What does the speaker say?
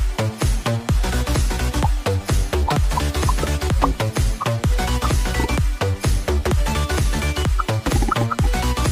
(no speech)